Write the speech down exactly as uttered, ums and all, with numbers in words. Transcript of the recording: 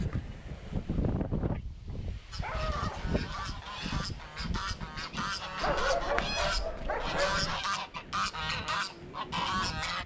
(no speech)